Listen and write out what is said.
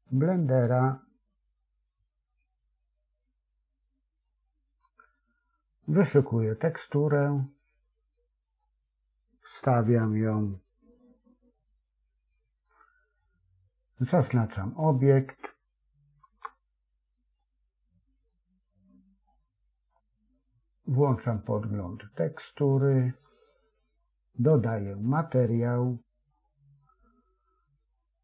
Blendera. Wyszukuję teksturę. Wstawiam ją. Zaznaczam obiekt. Włączam podgląd tekstury. Dodaję materiał.